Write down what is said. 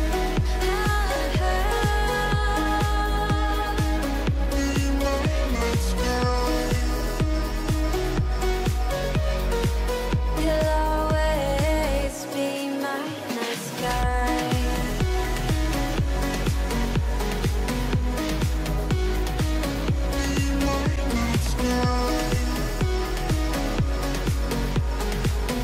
(no speech)